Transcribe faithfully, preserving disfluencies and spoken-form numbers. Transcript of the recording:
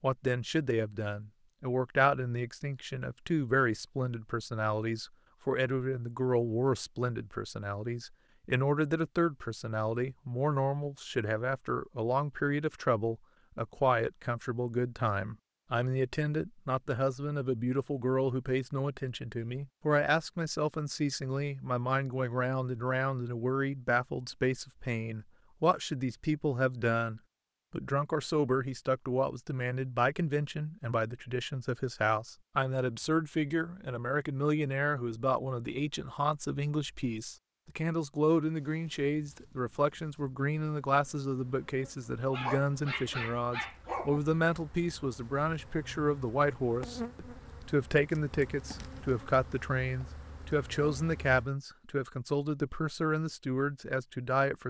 What then should they have done? It worked out in the extinction of two very splendid personalities, for Edward and the girl were splendid personalities, in order that a third personality, more normal, should have, after a long period of trouble, a quiet, comfortable, good time. I'm the attendant, not the husband of a beautiful girl who pays no attention to me, for I ask myself unceasingly, my mind going round and round in a worried, baffled space of pain, what should these people have done? But drunk or sober, he stuck to what was demanded by convention and by the traditions of his house. I am that absurd figure, an American millionaire who has bought one of the ancient haunts of English peace. The candles glowed in the green shades, the reflections were green in the glasses of the bookcases that held guns and fishing rods. Over the mantelpiece was the brownish picture of the white horse. To have taken the tickets, to have caught the trains, to have chosen the cabins, to have consulted the purser and the stewards as to diet for